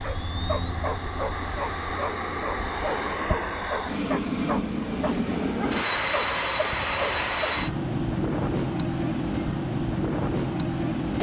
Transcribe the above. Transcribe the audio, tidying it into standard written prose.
(no speech)